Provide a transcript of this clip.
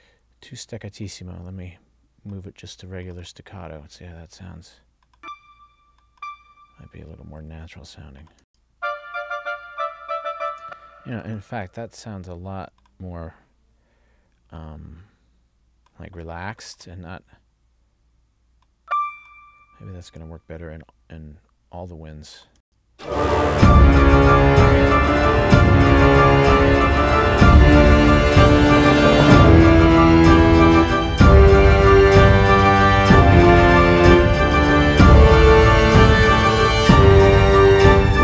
Too staccatissimo. Let me move it just to regular staccato and see how that sounds. Might be a little more natural sounding. You know, in fact, that sounds a lot more like relaxed and not. Maybe that's going to work better in all the winds.